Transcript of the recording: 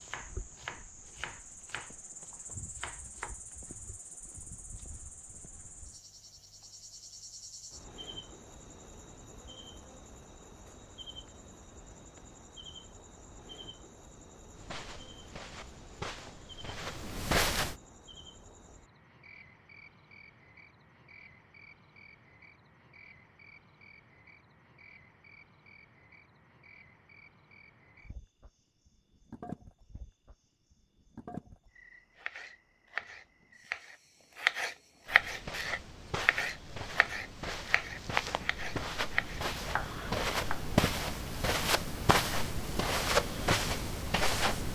(no speech)